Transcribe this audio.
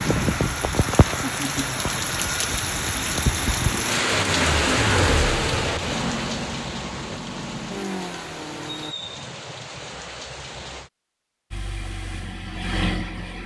(no speech)